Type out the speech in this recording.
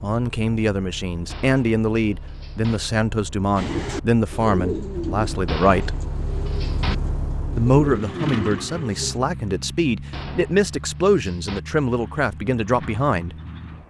On came the other machines, Andy in the lead, then the Santos Dumont, then the Farm, and lastly the Wright. The motor of the Hummingbird suddenly slackened its speed, and it missed explosions, and the trim little craft began to drop behind.